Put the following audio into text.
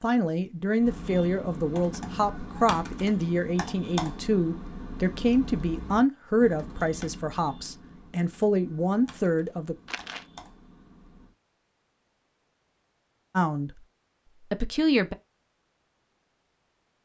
Finally, during the failure of the world's hop crop in the year 1882, there came to be unheard of prices for hops, and fully 1/3 of the pound. A peculiar